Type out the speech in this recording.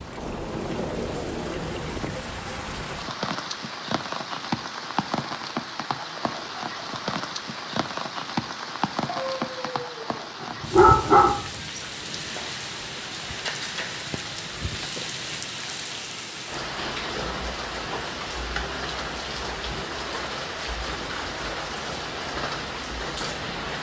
(no speech)